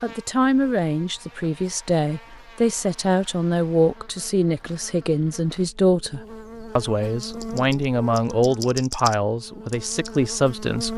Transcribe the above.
At the time arranged the previous day, they set out on their walk to see Nicholas Higgins and his daughter. Causeways, winding among old wooden piles with a sickly substance